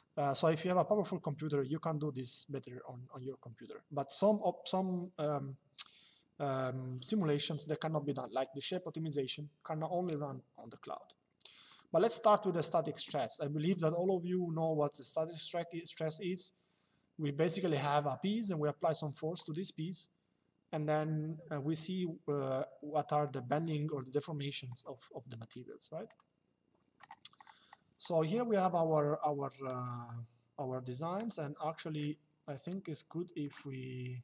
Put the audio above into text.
So if you have a powerful computer, you can do this better on your computer. But some simulations that cannot be done, like the shape optimization, can only run on the cloud. But let's start with the static stress. I believe that all of you know what the static stress is. We basically have a piece and we apply some force to this piece, and then we see what are the bending or the deformations of the materials, right? So here we have our designs, and actually I think it's good if we